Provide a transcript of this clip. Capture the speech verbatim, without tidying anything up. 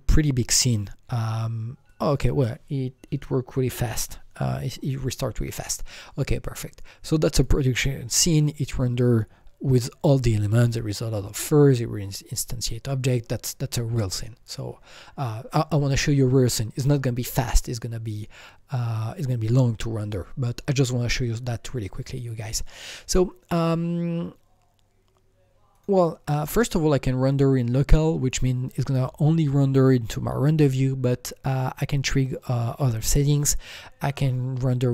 pretty big scene. Um, okay, well, it, it worked really fast. Uh, it, it restarted really fast. Okay, perfect. So that's a production scene. It rendered with all the elements. There is a lot of furs. It will instantiate object. That's that's a real scene. So uh, I, I want to show you a real scene. It's not going to be fast. It's going to be uh, it's going to be long to render. But I just want to show you that really quickly, you guys. So um, well, uh, first of all, I can render in local, which means it's going to only render into my render view. But uh, I can trigger uh, other settings. I can render